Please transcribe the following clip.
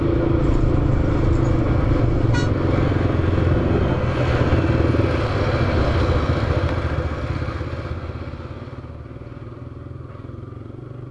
(no speech)